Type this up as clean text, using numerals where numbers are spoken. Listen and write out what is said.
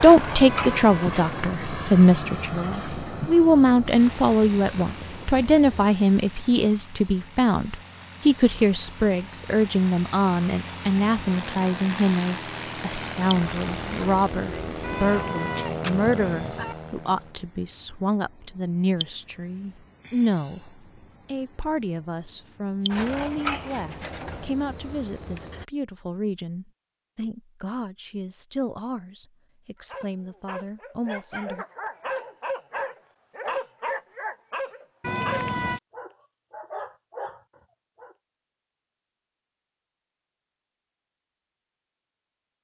"Don't take the trouble, Doctor," said Mr. Travilla. "We will mount and follow you at once, to identify him if he is to be found." He could hear Spriggs urging them on and anathematizing him as a scoundrel, robber, burglar, murderer, who ought to be swung up to the nearest tree. "No. A party of us from New Orleans last came out to visit this beautiful region." "Thank God she is still ours!" exclaimed the father, almost under.